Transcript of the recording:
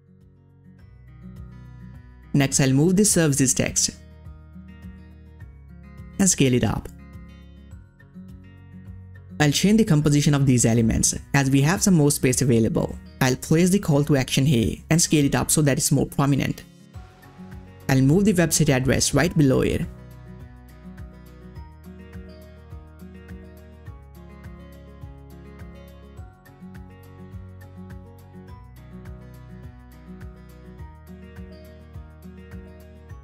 Next, I'll move the services text and scale it up. I'll change the composition of these elements as we have some more space available. I'll place the call to action here and scale it up so that it's more prominent. I'll move the website address right below it.